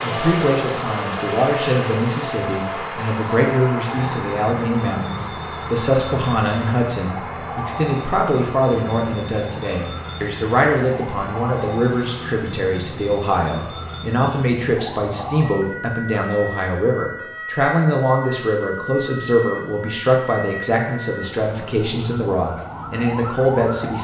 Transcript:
In pre-glacial times, the watershed of the Mississippi and of the great rivers east of the Allegheny Mountains, the Susquehanna and Hudson, extended probably farther north than it does today. The writer lived upon one of the river's tributaries to the Ohio, and often made trips by steamboat up and down the Ohio River. Traveling along this river, a close observer will be struck by the exactness of the stratifications in the rock and in the coal beds to be